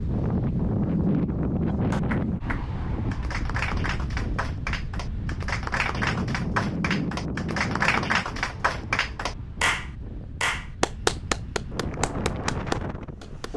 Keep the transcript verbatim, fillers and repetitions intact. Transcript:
(no speech)